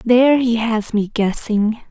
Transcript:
There he has me guessing.